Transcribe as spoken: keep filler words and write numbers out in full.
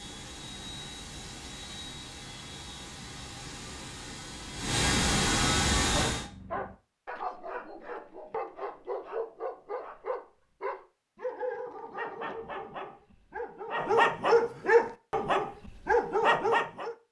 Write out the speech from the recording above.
(no speech)